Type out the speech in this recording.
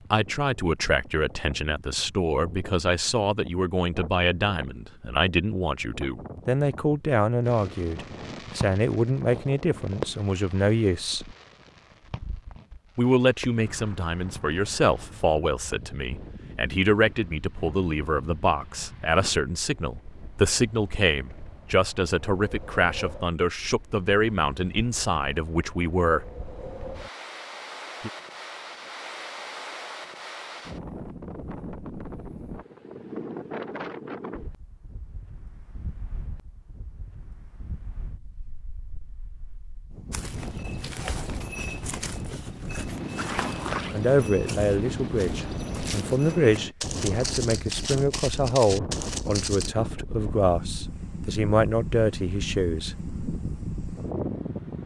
I tried to attract your attention at the store because I saw that you were going to buy a diamond, and I didn't want you to. Then they cooled down and argued, saying it wouldn't make any difference and was of no use. We will let you make some diamonds for yourself, Falwell said to me, and he directed me to pull the lever of the box at a certain signal. The signal came just as a terrific crash of thunder shook the very mountain inside of which we were. And over it lay a little bridge, and from the bridge he had to make a spring across a hole onto a tuft of grass, that he might not dirty his shoes.